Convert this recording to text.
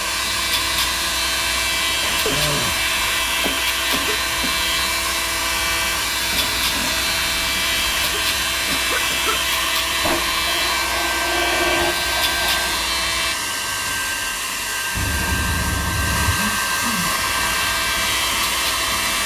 (no speech)